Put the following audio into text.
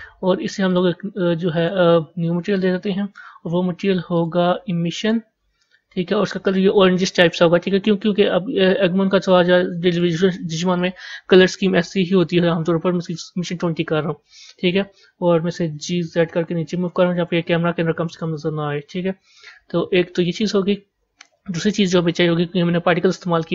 और इसे हम लोग जो है न्यू मटेरियल दे देते हैं और वो मटेरियल होगा इमिशन, ठीक है। और उसका कलर ये ऑरेंजिश टाइप सा होगा, ठीक है। क्योंकि अब एगमन का सवाल डिजिमॉन में कलर स्कीम ऐसी ही होती है आमतौर पर। मैं मिशन 20 कर रहा हूँ, ठीक है। और मैं इसे GZ करके नीचे मूव कर रहा हूँ जहाँ पे कैमरा के अंदर कम से कम नजर ना आए, ठीक है। तो एक तो ये चीज़ होगी। दूसरी चीज़ जो हमें चाहिए होगी, क्योंकि हमने पार्टिकल इस्तेमाल किया